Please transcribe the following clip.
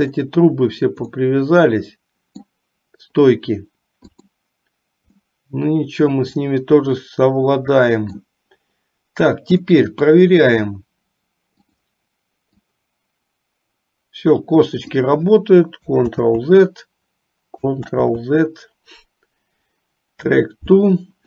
Эти трубы все попривязались, стойки. Ну ничего, мы с ними тоже совладаем. Так, теперь проверяем. Все, косточки работают. Ctrl-Z. Ctrl-Z. Track to.